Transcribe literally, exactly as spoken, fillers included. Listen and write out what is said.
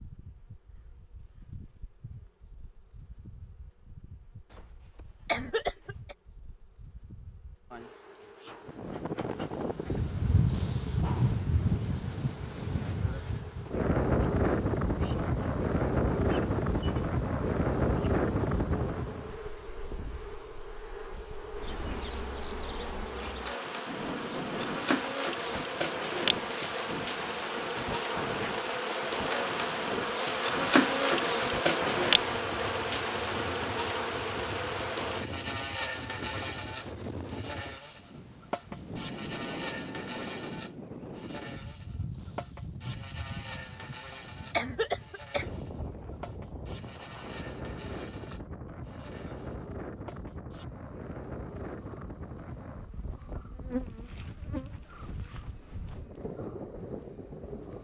(no speech)